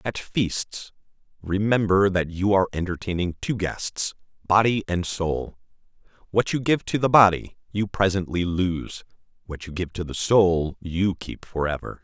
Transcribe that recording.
At feasts, remember that you are entertaining two guests, body and soul. What you give to the body, you presently lose. What you give to the soul, you keep forever.